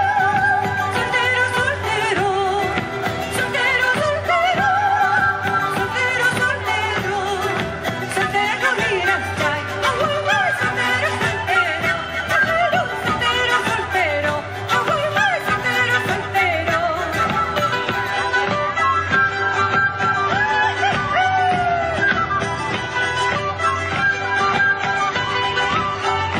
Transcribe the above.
(no speech)